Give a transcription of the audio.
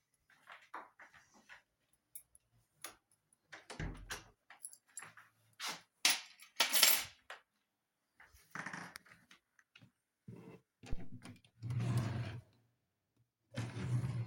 (no speech)